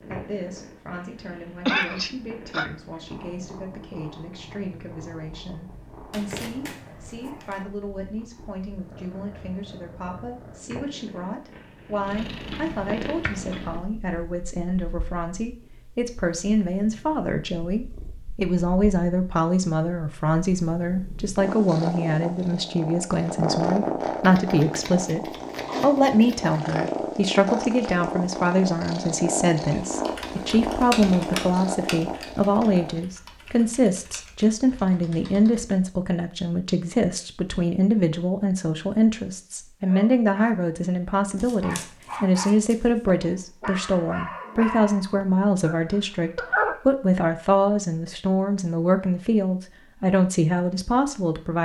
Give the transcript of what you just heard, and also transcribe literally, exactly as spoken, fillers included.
At this, Phronsie turned and wept away two big tears while she gazed up at the cage in extreme commiseration. And see, see, cried the little Whitneys, pointing with jubilant fingers to their papa. See what she brought? Why, I thought I told you, said Polly, at her wits' end over Phronsie. It's Percy and Van's father, Joey. It was always either Polly's mother or Phronsie's mother, just like a woman, he added, with a mischievous glance at his wife, not to be explicit. Oh, let me tell her. He struggled to get down from his father's arms as he said this. The chief problem of the philosophy of all ages consists just in finding the indispensable connection which exists between individual and social interests. And mending the high roads is an impossibility, and as soon as they put up bridges, they're stolen. Three thousand square miles of our district, what with our thaws and the storms and the work in the fields, I don't see how it is possible to provide